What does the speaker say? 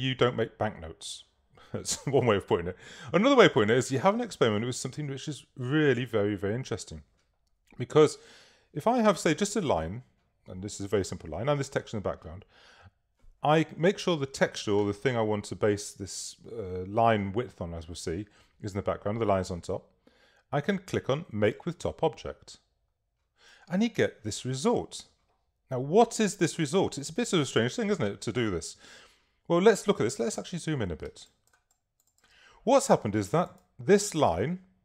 you don't make banknotes. That's one way of putting it. Another way of putting it is you have an experiment with something which is really very, very interesting. Because if I have, say, just a line, and this is a very simple line, and this text in the background, I make sure the texture, or the thing I want to base this line width on, as we'll see, is in the background, the line's on top. I can click on Make with Top Object. And you get this result. Now, what is this result? It's a bit of a strange thing, isn't it, to do this? Well, let's look at this. Let's actually zoom in a bit. What's happened is that this line